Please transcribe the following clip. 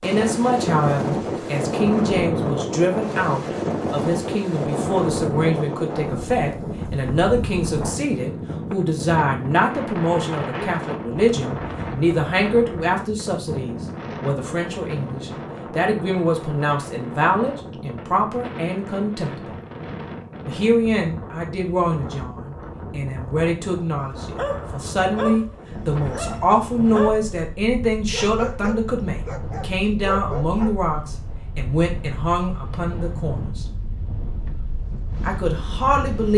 Inasmuch, however, as King James was driven out of his kingdom before this arrangement could take effect, and another king succeeded, who desired not the promotion of the Catholic religion, neither hankered after subsidies, whether French or English, that agreement was pronounced invalid, improper, and contemptible. Herein I did wrong to John, and am ready to acknowledge it, for suddenly the most awful noise that anything short of thunder could make came down among the rocks and went and hung upon the corners. I could hardly believe